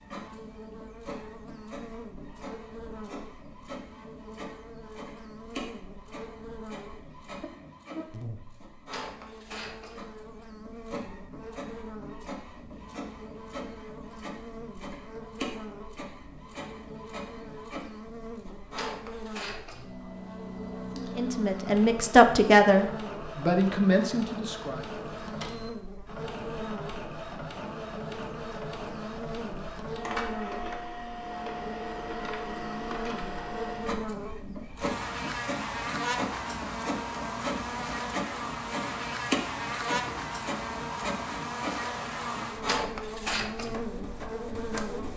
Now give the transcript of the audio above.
Intimate and mixed up together. But in commencing to describe it,